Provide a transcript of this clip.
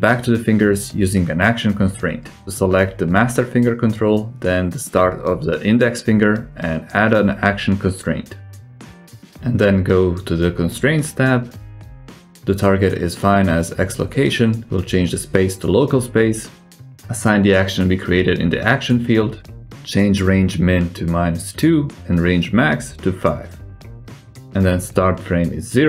back to the fingers using an action constraint. To select the master finger control, then the start of the index finger and add an action constraint. And then go to the Constraints tab. The target is fine as X location. We'll change the space to local space. Assign the action we created in the action field. Change range min to -2 and range max to 5. And then start frame is 0.